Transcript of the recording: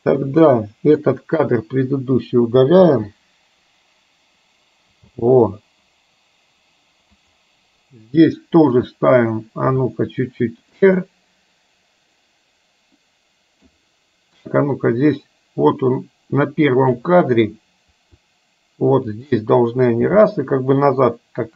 Тогда этот кадр предыдущий удаляем. Здесь тоже ставим, а ну-ка, чуть-чуть R. А ну-ка, здесь вот он на первом кадре. Вот здесь должны они раз и как бы назад так